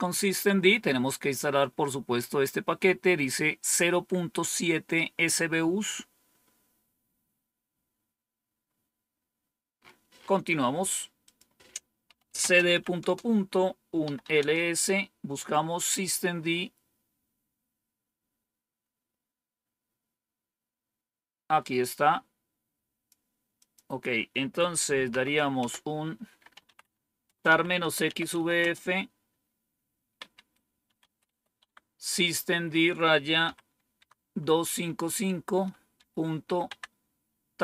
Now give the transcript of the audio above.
consistentd, tenemos que instalar por supuesto este paquete, dice 0.7 SBUs. Continuamos. cd ... un ls, buscamos systemd. Aquí está. Ok, entonces daríamos un tar-xvf systemd raya 255.tar